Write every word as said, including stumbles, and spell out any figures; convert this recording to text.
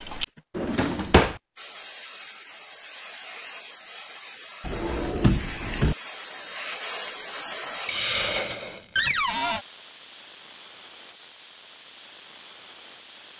(no speech)